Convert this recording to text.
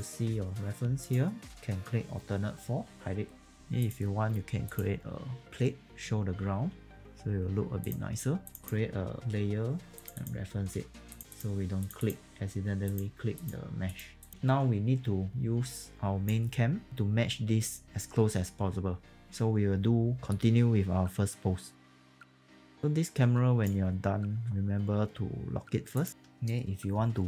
see your reference here, can click alternate for, hide it. If you want, you can create a plate, show the ground, so it will look a bit nicer. Create a layer and reference it, so we don't accidentally click the mesh. Now we need to use our main cam to match this as close as possible. So we will continue with our first pose. So this camera, when you are done, remember to lock it first. Okay, if you want to